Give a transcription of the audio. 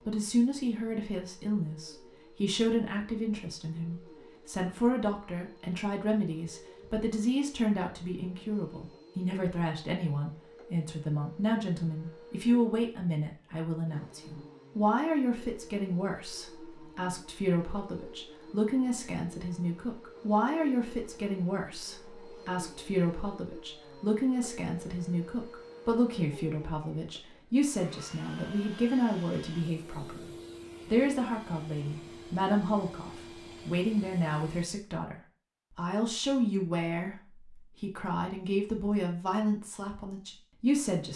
But as soon as he heard of his illness, he showed an active interest in him, sent for a doctor, and tried remedies, but the disease turned out to be incurable. He never thrashed anyone, answered the monk. Now, gentlemen, if you will wait a minute, I will announce you. Why are your fits getting worse? Asked Fyodor Pavlovich, looking askance at his new cook. Why are your fits getting worse? Asked Fyodor Pavlovich, looking askance at his new cook. But look here, Fyodor Pavlovich, you said just now that we had given our word to behave properly. There is the Kharkov lady, Madame Holikov, waiting there now with her sick daughter. I'll show you where, he cried, and gave the boy a violent slap on the cheek. You said just